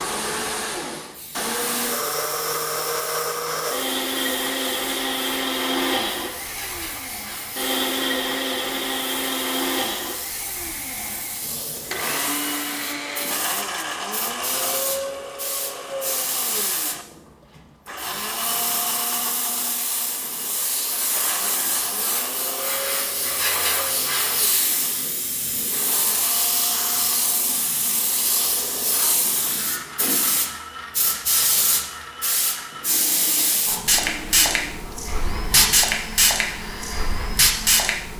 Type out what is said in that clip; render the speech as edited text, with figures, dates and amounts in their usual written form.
(no speech)